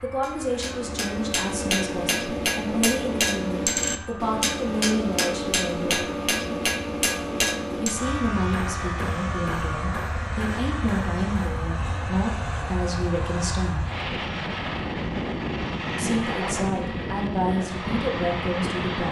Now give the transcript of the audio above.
The conversation was changed as soon as possible, and early in the evening, the party finally emerged with their meal. You see, the man was speaking again. There ain't no time here, not as we reckon it's time. See, inside, and by his repeated reference to the